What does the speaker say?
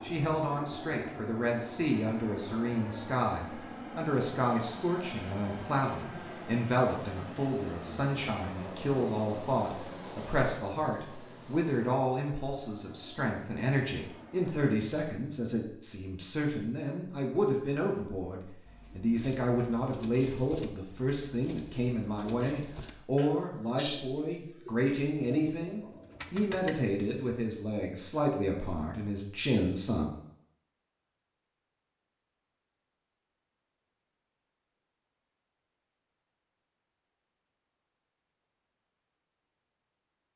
She held on straight for the Red Sea under a serene sky, under a sky scorching or unclouded, enveloped in a folder of sunshine that killed all thought, oppressed the heart, withered all impulses of strength and energy. In 30 seconds, as it seemed certain then, I would have been overboard. And do you think I would not have laid hold of the first thing that came in my way? Or, life buoy, grating, anything? He meditated with his legs slightly apart and his chin sunk.